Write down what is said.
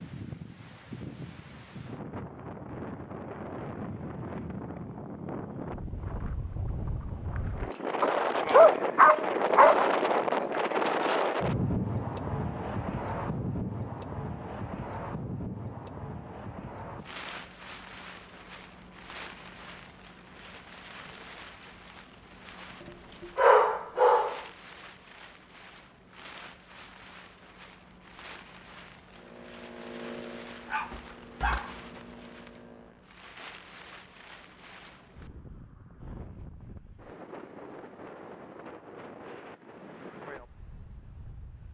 (no speech)